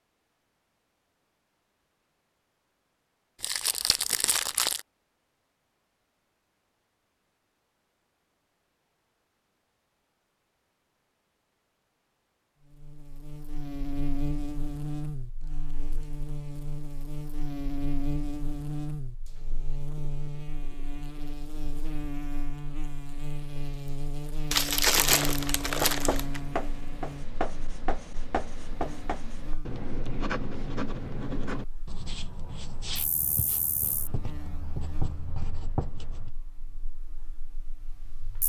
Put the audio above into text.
(no speech)